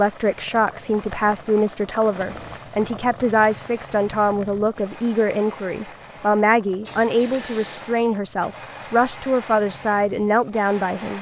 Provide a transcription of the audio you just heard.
electric shock seemed to pass through Mr. Tulliver, and he kept his eyes fixed on Tom with a look of eager inquiry, while Maggie, unable to restrain herself, rushed to her father's side and knelt down by him,